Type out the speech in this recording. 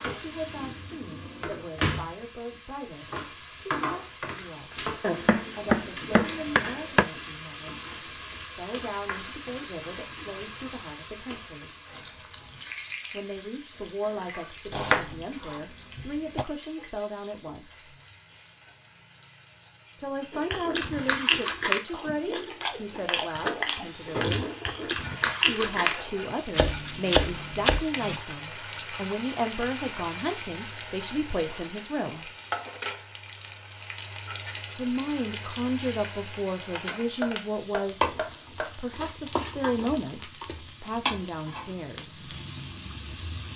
She was not keen, but where the fire burns brighter, she touched the light, and as the flame and the air energy level fell down into the great river that flows through the heart of the country. When they reached the warlike expedition of the Emperor, 3 of the cushions fell down at once. "Shall I find out if your ladyship's coach is ready?" he said at last, tentatively. He would have 2 others made exactly like them, and when the Emperor had gone hunting, they should be placed in his room. Her mind conjured up before her the vision of what was, perhaps at this very moment, passing downstairs.